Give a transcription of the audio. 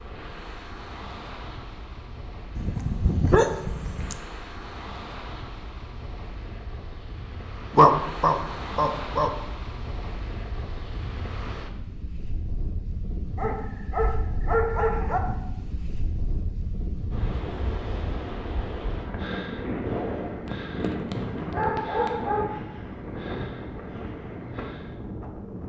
Wow, wow, wow, wow.